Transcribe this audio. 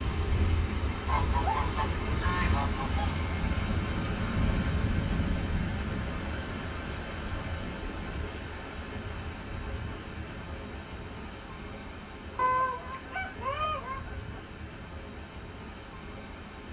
(no speech)